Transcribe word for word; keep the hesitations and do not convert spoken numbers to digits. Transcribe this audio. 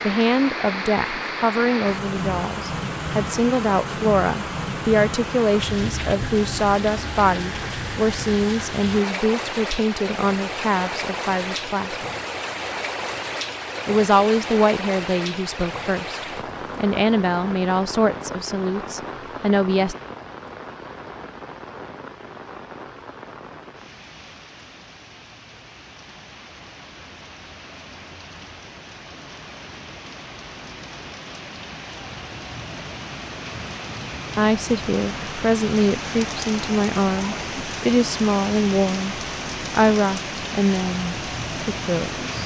The hand of death, hovering over the dolls, had singled out Flora, the articulations of whose sawdust body wore seams and whose boots were painted on her calves of fibered plastic. It was always the white-haired lady who spoke first, and Annabel made all sorts of salutes and obeisances. I sit here, presently it creeps into my arms, it is small and warm, I rock, and then it goes.